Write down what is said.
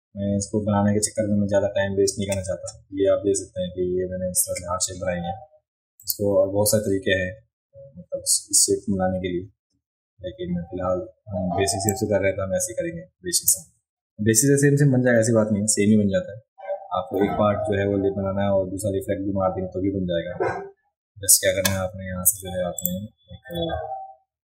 मैं इसको बनाने के चक्कर में मैं ज़्यादा टाइम वेस्ट नहीं करना चाहता। ये आप देख सकते हैं कि ये मैंने इस तरह से हार्ट शेप बनाई है। इसको और बहुत सारे तरीके हैं मतलब इस शेप बनाने के लिए, लेकिन फिलहाल हम बेसिक शेप से कर रहे थे, हम ऐसे करेंगे बेसिक से सेम से बन जाएगा, ऐसी बात नहीं, सेम ही बन जाता है। आपको एक पार्ट जो है वो लिप बनाना है और दूसरा रिफ्लेक्ट भी मार देंगे तो भी बन जाएगा। बस क्या करना है, आपने यहाँ से जो है आपने एक